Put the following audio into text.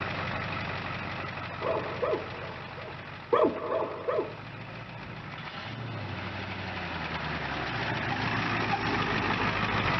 (no speech)